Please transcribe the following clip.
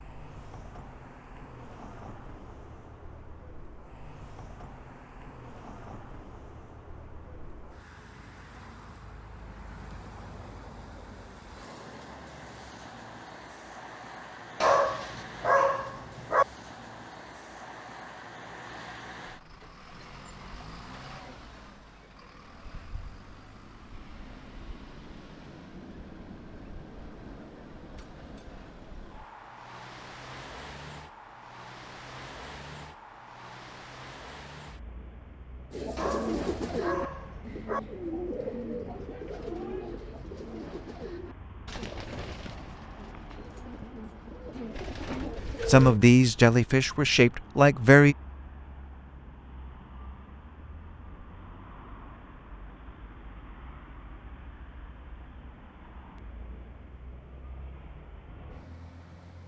Some of these jellyfish were shaped like very